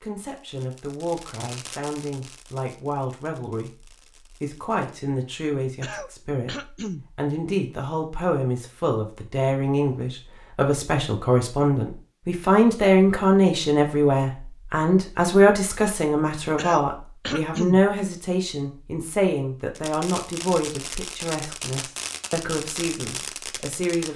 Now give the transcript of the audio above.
conception of the war cry sounding like wild revelry is quite in the true Asiatic spirit, and indeed the whole poem is full of the daring English of a special correspondent. We find their incarnation everywhere, and as we are discussing a matter of art, we have no hesitation in saying that they are not devoid of picturesqueness. Circle of Seasons, a series of